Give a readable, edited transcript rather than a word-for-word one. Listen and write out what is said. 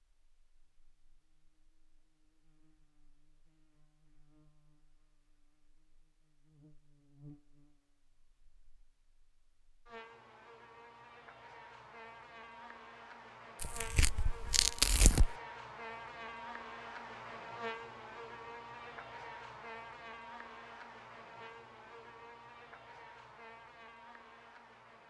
(no speech)